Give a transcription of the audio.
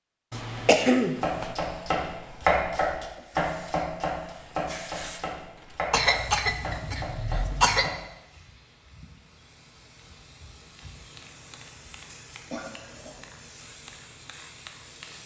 (no speech)